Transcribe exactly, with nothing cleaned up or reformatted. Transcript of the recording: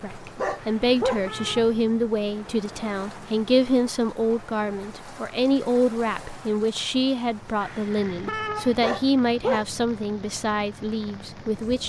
and begged her to show him the way to the town and give him some old garment or any old wrap in which she had brought the linen, so that he might have something besides leaves with which